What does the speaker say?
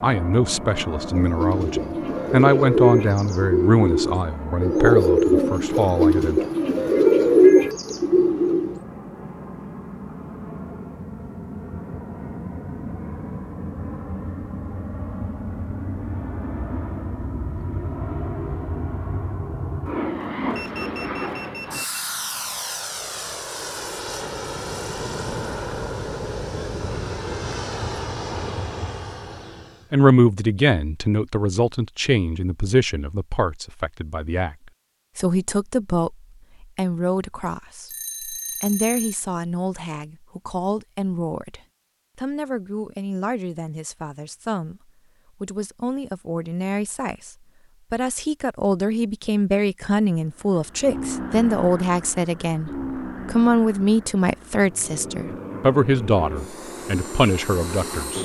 I am no specialist in mineralogy, and I went on down a very ruinous aisle running parallel to the first hall I had entered. And removed it again to note the resultant change in the position of the parts affected by the act. So he took the boat and rowed across, and there he saw an old hag who called and roared. Thumb never grew any larger than his father's thumb, which was only of ordinary size. But as he got older, he became very cunning and full of tricks. Then the old hag said again, "Come on with me to my third sister. Cover his daughter and punish her abductors."